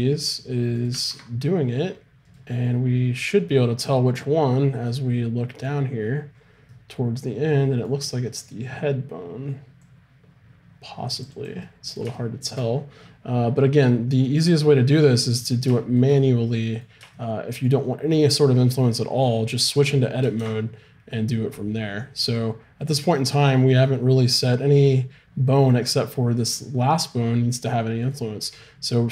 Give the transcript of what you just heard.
is doing it, and we should be able to tell which one as we look down here towards the end, and it looks like it's the head bone. Possibly. It's a little hard to tell. But again, the easiest way to do this is to do it manually. If you don't want any sort of influence at all, just switch into edit mode and do it from there. So at this point in time, we haven't really set any bone except for this last bone needs to have any influence. So